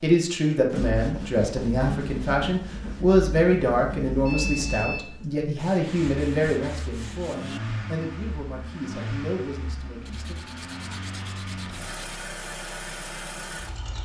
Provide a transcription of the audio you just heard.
It is true that the man, dressed in the African fashion, was very dark and enormously stout, yet he had a human and very masculine form, and the beautiful Marquise had no business to make him stick.